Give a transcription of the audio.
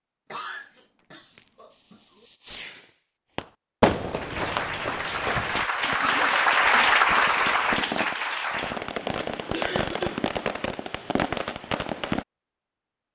(no speech)